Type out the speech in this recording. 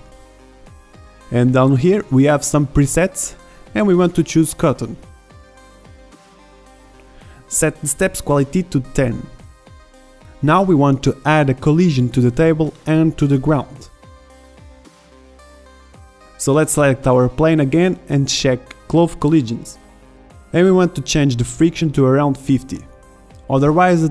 And down here we have some presets and we want to choose cotton. Set the steps quality to 10. Now we want to add a collision to the table and to the ground. So let's select our plane again and check clove collisions. And we want to change the friction to around 50. Otherwise the